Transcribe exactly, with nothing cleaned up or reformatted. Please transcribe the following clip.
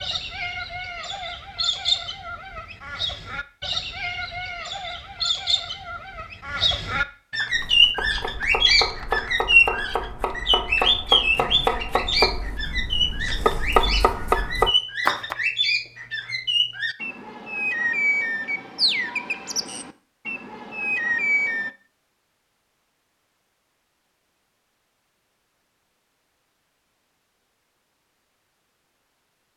(no speech)